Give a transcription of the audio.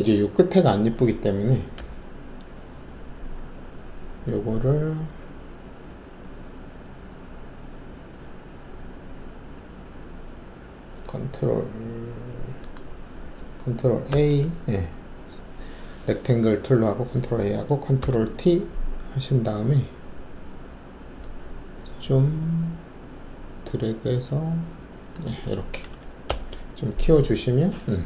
이제 요 끝에가 안 예쁘기 때문에 요거를 컨트롤 A, 예, 렉탱글 툴로 하고 컨트롤 A 하고 컨트롤 T 하신 다음에 좀 드래그해서, 네, 이렇게 좀 키워주시면